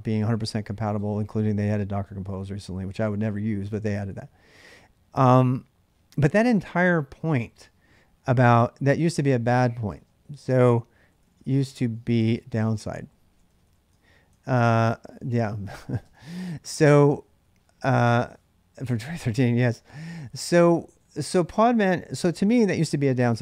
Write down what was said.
being 100% compatible, including they added Docker Compose recently, which I would never use, but they added that. But that entire point about, that used to be a bad point. So used to be downside. Yeah. So, for 2013, yes. So Podman, so to me, that used to be a downside.